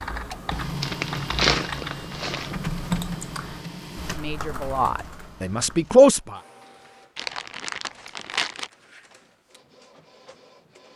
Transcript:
Major Balad. They must be close by.